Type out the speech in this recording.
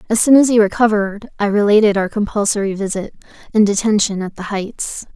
As soon as he recovered, I related our compulsory visit and detention at the Heights.